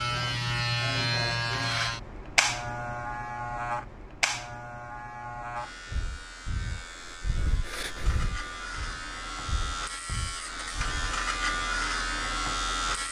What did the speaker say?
(no speech)